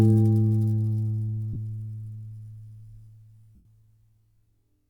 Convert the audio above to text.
(no speech)